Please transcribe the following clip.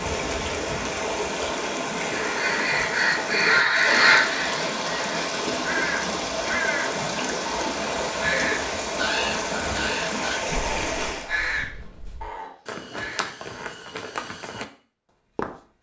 (no speech)